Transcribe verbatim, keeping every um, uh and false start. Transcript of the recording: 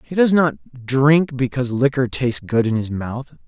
He does not drink because liquor tastes good in his mouth,